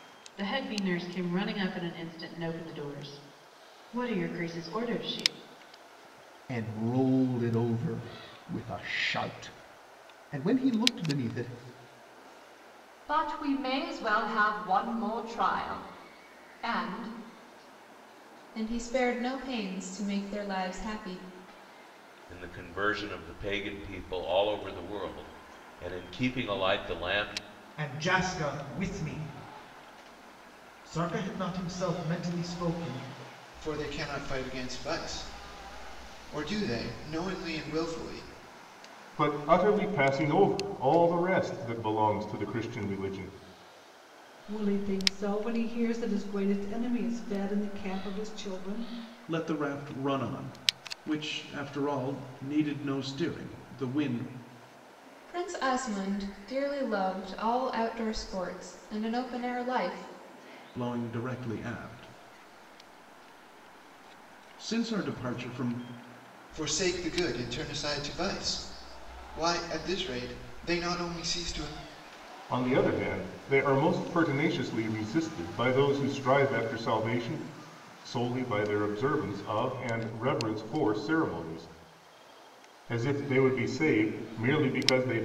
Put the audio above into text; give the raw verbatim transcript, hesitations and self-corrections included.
The head bee nurse came running up in an instant and opened the doors. "What are your grace's orders?" she... and rolled it over with a shout. And when he looked beneath it... "But we may as well have one more trial. And... and he spared no pains to make their lives happy. In the conversion of the pagan people all over the world, and in keeping alight the lamp... and Jaska with me. Sarka had not himself mentally spoken. For they cannot fight against vice. Or do they, knowingly and willfully? But utterly passing over all the rest that belongs to the Christian religion. Will he think so when he hears that his greatest enemy is fed in the camp of his children? Let the raft run on, which, after all, needed no steering. The wind... Prince Asmund dearly loved all outdoor sports and an open-air life. Blowing directly aft. Since our departure from... forsake the good and turn aside to vice. Why, at this rate, they not only cease to... On the other hand, they are most pertinaciously resisted by those who strive after salvation solely by their observance of and reverence for ceremonies, as if they would be saved merely because they